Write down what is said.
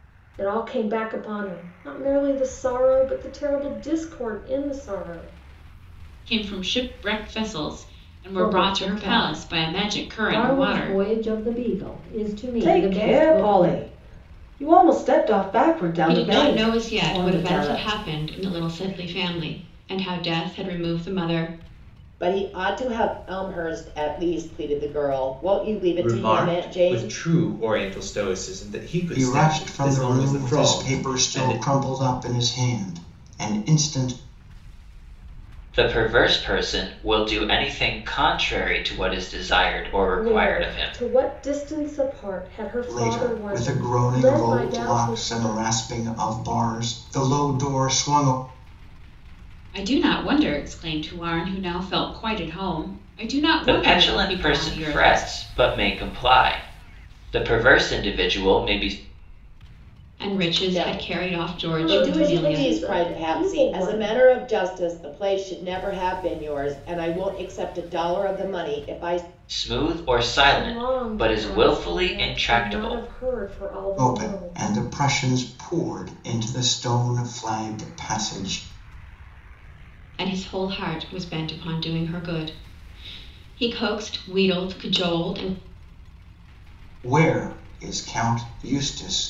It all came back upon him, not merely the sorrow, but the terrible discord in the sorrow. Came from shipwrecked vessels, and were brought to her palace by a magic current of water. Darwin's Voyage of the Beagle is to me the best. Take care, Polly. You almost stepped off backward down the bank. He did not know as yet what events had happened in the little Sedley family, and how death had removed the mother. But he ought to have Elmhurst at least, pleaded the girl. Won't you leave it to him, Aunt Jane? With true Oriental stoicism that he could stand rushed from the room with his paper still crumpled up in his hand. An instant. The perverse person will do anything contrary to what is desired or required of him. To what distance apart had her father wandered? With a groaning of old locks and a rasping of bars, the low door swung open. I do not wonder, exclaimed Huarn, who now felt quite at home. I do not wonder. The petulant person frets, but may comply. The perverse individual may be... And riches had carried off George and Amelia. Do as you please, cried Patsy. As a matter of justice, the place should never have been yours, and I won't accept $1 of the money if I... Smooth or silent, but is willfully intractable. Open, and the Prussians poured into the stone-flagged passage. And his whole heart was bent upon doing her good. He coaxed, wheedled, cajoled, and... Where is Count Eustace?